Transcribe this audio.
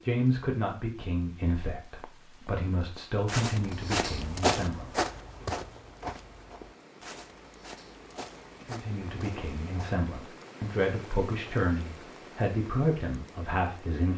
James could not be king in effect, but he must still continue to be king in semblance. Dread of popish tyranny had deprived him of half his influence.